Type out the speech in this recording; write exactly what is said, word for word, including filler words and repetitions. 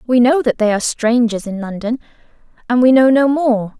We know that they are strangers in London, and we know no more.